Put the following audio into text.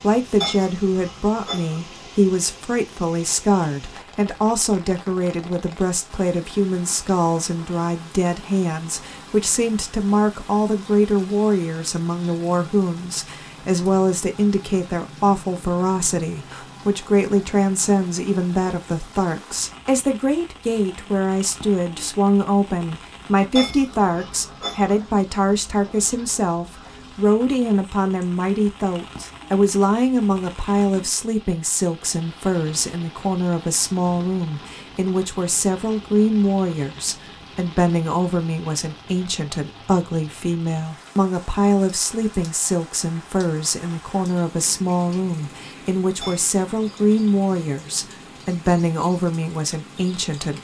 Like the Jed who had brought me, he was frightfully scarred, and also decorated with a breastplate of human skulls and dried dead hands, which seemed to mark all the greater warriors among the Warhoons, as well as to indicate their awful ferocity, which greatly transcends even that of the Tharks. As the great gate where I stood swung open, my 50 Tharks, headed by Tars Tarkas himself, rode in upon their mighty thoats. I was lying among a pile of sleeping silks and furs in the corner of a small room, in which were several green warriors, and bending over me was an ancient and ugly female. Among a pile of sleeping silks and furs in the corner of a small room, in which were several green warriors, and bending over me was an ancient and